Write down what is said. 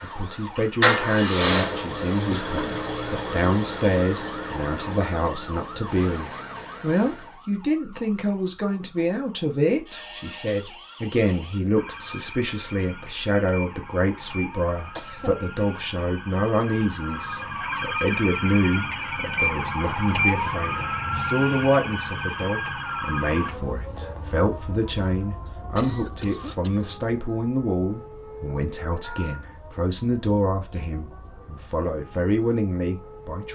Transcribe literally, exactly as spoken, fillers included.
He put his bedroom candle and matches in his pocket, got downstairs and out of the house and up to Beale. "Well, you didn't think I was going to be out of it," she said. Again he looked suspiciously at the shadow of the great sweetbriar, but the dog showed no uneasiness, so Edred knew that there was nothing to be afraid of. He saw the whiteness of the dog and made for it, felt for the chain, unhooked it from the staple in the wall, and went out again, closing the door after him, and followed very willingly by